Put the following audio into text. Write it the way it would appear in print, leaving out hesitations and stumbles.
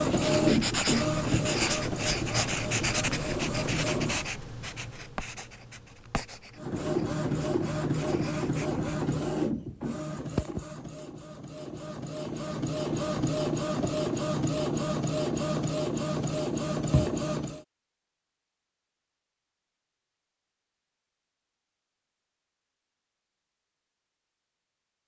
(no speech)